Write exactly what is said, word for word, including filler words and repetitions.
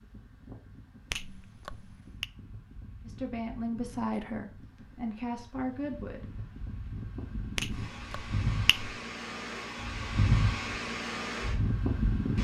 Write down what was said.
Mister Bantling beside her, and Caspar Goodwood.